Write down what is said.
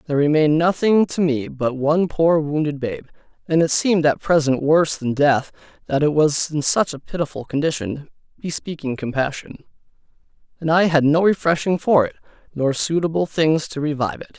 There remained nothing to me but one poor wounded babe, and it seemed at present worse than death that it was in such a pitiful condition, bespeaking compassion. And I had no refreshing for it, nor suitable things to revive it.